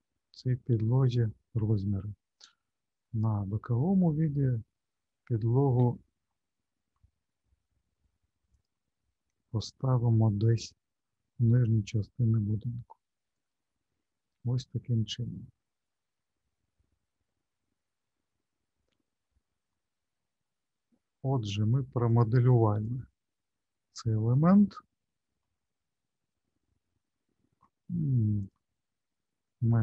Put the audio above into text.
цій підлозі розміри. На боковому відео підлогу поставимо десь в нижній частині будинку. Ось таким чином. Отже, ми промоделювали цей елемент.